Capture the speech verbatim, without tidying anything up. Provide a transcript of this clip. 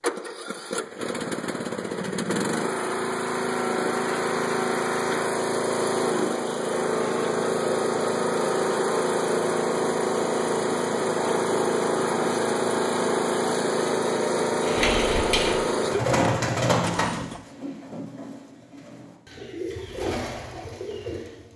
(no speech)